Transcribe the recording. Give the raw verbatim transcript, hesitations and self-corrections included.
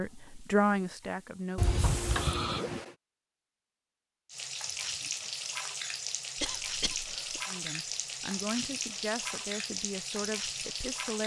drawing a stack of notes. I'm going to suggest that there should be a sort of epistolary